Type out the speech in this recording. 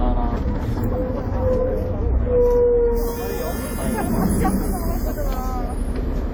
(no speech)